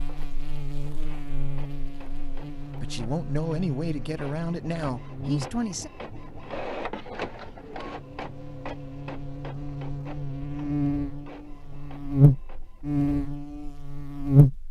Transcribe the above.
But you won't know any way to get around it now. He's 27.